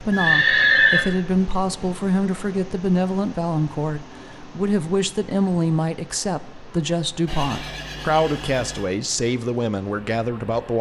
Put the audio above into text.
Bernard, if it had been possible for him to forget the benevolent Valancourt, would have wished that Emily might accept the just Dupont. A crowd of castaways, save the women, were gathered about the